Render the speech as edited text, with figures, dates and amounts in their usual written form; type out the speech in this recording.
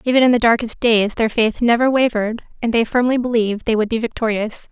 Even in the darkest days, their faith never wavered, and they firmly believed they would be victorious.